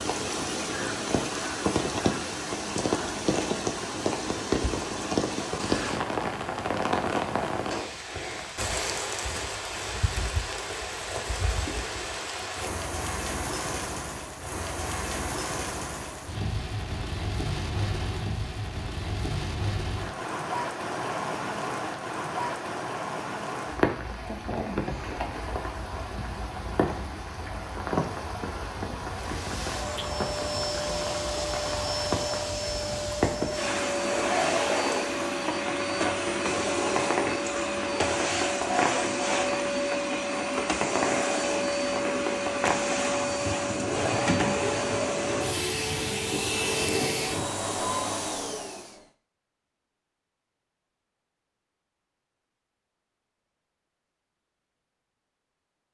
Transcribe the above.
(no speech)